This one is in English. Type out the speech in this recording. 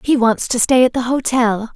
He wants to stay at the hotel.